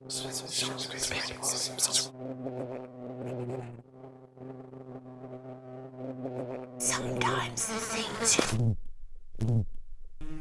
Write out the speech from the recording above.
Sometimes the things